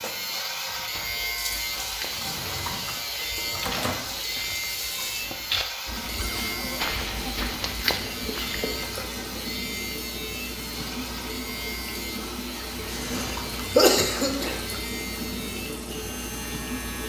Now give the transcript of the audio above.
(no speech)